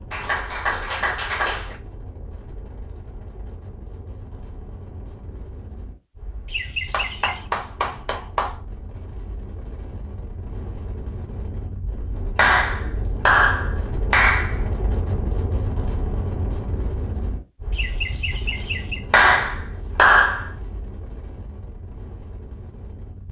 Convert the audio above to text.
(no speech)